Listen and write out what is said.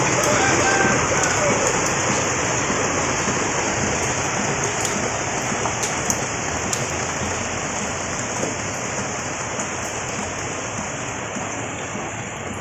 (no speech)